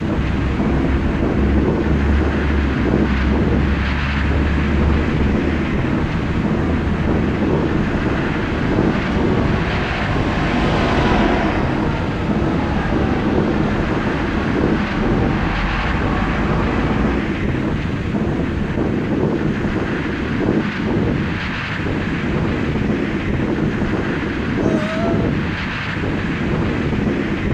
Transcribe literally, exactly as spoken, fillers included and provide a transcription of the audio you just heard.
(no speech)